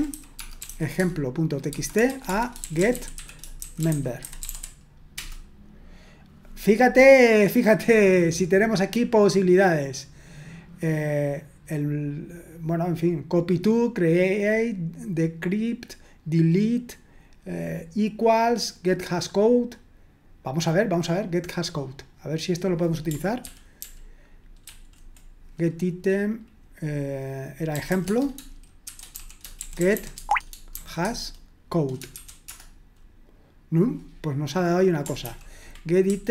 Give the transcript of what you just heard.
ejemplo.txt a getMember. Fíjate si tenemos aquí posibilidades. Bueno, en fin, copy to, create, decrypt, delete, equals, get hashcode. Vamos a ver, get hashcode. A ver si esto lo podemos utilizar. Get item, era ejemplo. Get hashcode. Pues nos ha dado ahí una cosa. Get item.